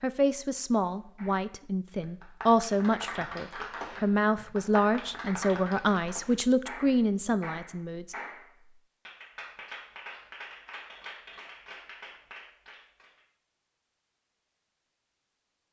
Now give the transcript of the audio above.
Her face was small, white, and thin, also much freckled. Her mouth was large, and so were her eyes, which looked green in some lights and moods.